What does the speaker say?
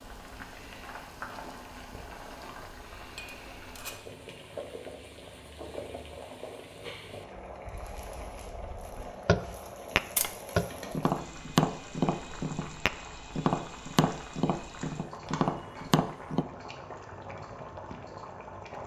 (no speech)